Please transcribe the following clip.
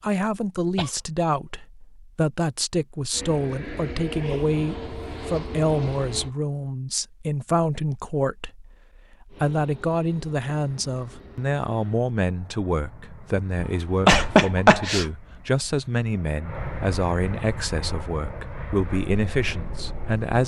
I haven't the least doubt that that stick was stolen or taken away from Elmore's rooms in Fountain Court, and that it got into the hands of... There are more men to work than there is work for men to do. Just as many men as are in excess of work will be inefficient, and as